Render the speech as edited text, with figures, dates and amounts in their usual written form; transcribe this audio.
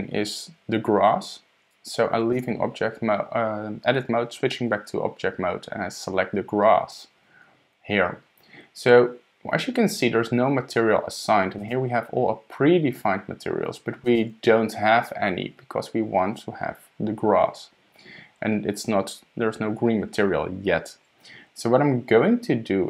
is the grass. So I'm leaving object mode, edit mode, switching back to object mode, and I select the grass here. So as you can see, there's no material assigned, and here we have all our predefined materials, but we don't have any because we want to have the grass, and there's no green material yet. So what I'm going to do